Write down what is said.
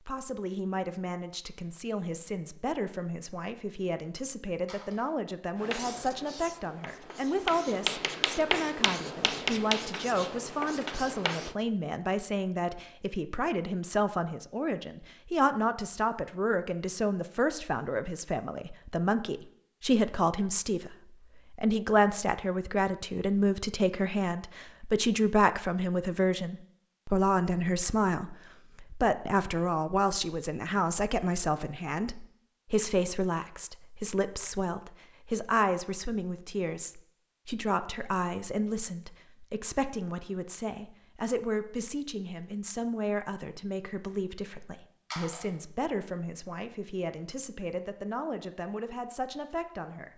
Possibly he might have managed to conceal his sins better from his wife if he had anticipated that the knowledge of them would have had such an effect on her. And with all this, Stepan Arkadyevitch, who liked to joke, was fond of puzzling a plain man by saying that, if he prided himself on his origin, he ought not to stop at Rurik and disown the first founder of his family, the monkey. She had called him Stiva, and he glanced at her with gratitude and moved to take her hand, but she drew back from him with aversion. Orland and her smile. But, after all, while she was in the house, I kept myself in hand. His face relaxed, his lips swelled, his eyes were swimming with tears. She dropped her eyes and listened, expecting what he would say, as it were beseeching him in some way or other to make her believe differently. His sins better from his wife if he had anticipated that the knowledge of them would have had such an effect on her.